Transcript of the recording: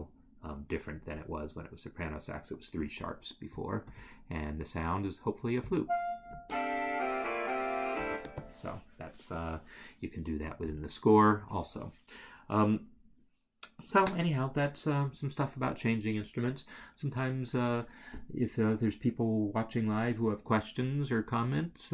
different than it was when it was soprano sax. It was 3 sharps before, and the sound is hopefully a flute. So that's you can do that within the score also. So anyhow, that's some stuff about changing instruments. Sometimes if there's people watching live who have questions or comments,